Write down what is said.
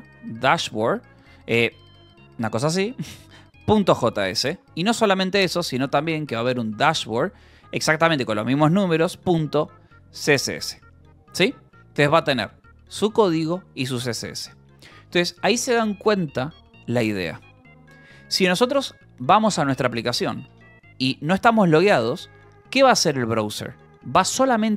dashboard, una cosa así, .js. Y no solamente eso, sino también que va a haber un dashboard exactamente con los mismos números, .css. ¿Sí? Entonces va a tener su código y su CSS. Entonces ahí se dan cuenta la idea. Si nosotros vamos a nuestra aplicación y no estamos logueados, ¿qué va a hacer el browser? Va solamente